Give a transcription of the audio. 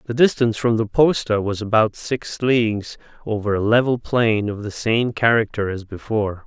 The distance from the posta was about 6 leagues over a level plain of the same character as before.